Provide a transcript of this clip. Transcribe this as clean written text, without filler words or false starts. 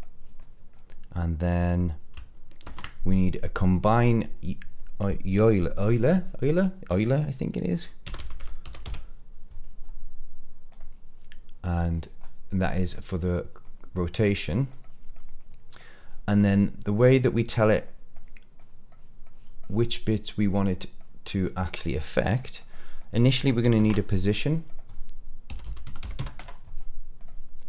And then we need a combine Euler, I think it is. And that is for the rotation. And then the way that we tell it which bits we want it to actually affect, initially we're going to need a position.